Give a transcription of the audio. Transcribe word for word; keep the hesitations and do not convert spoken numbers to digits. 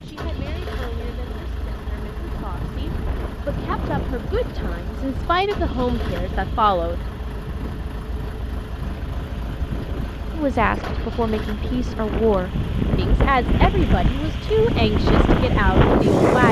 she had married earlier than her sister, Missus Foxy, but kept up her good times in spite of the home cares that followed. Was asked before making peace or war, as everybody was too anxious to get out of the old wagon.